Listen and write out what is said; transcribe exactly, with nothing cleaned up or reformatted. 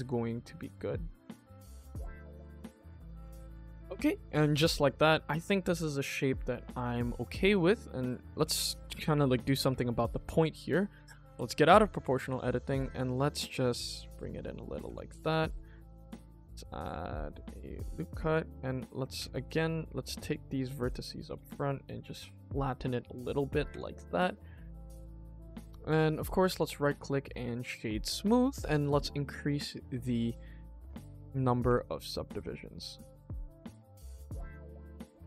going to be good. Okay, and just like that, I think this is a shape that I'm okay with, and let's kind of like do something about the point here. Let's get out of proportional editing and let's just bring it in a little like that. Let's add a loop cut, and let's again, let's take these vertices up front and just flatten it a little bit like that. And of course, let's right click and shade smooth, and let's increase the number of subdivisions.